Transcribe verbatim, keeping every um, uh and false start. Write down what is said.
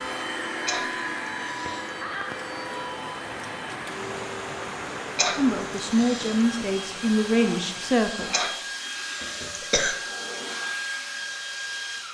Some of the small German states in the Rhenish Circle.